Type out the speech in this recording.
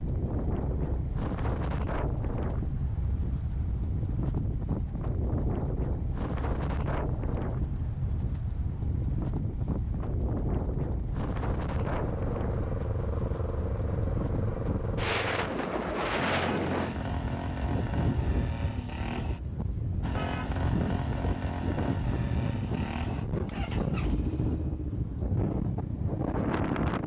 (no speech)